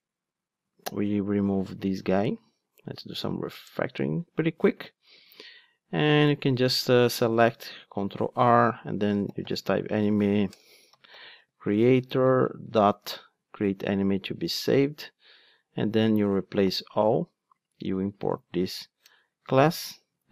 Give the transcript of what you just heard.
we remove this guy. Let's do some refactoring pretty quick. And you can just select Ctrl R, and then you just type anime creator dot create anime to be saved, and then you replace all. You import this class,